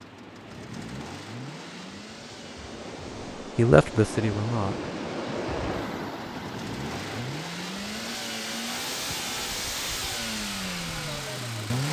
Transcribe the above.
He left the city remote.